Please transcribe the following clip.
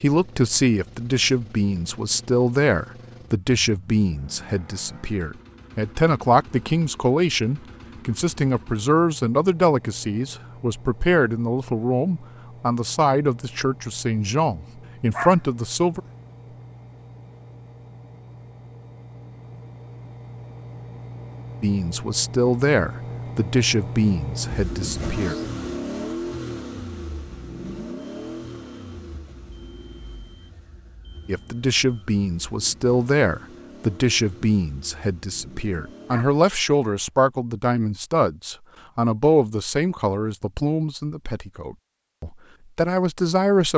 He looked to see if the dish of beans was still there. The dish of beans had disappeared. At 10 o'clock the king's collation, consisting of preserves and other delicacies, was prepared in the little room on the side of the church of Saint Jean, in front of the silver beans was still there. The dish of beans had disappeared. If the dish of beans was still there, the dish of beans had disappeared. On her left shoulder sparkled the diamond studs, on a bow of the same color as the plumes in the petticoat. That I was desirous of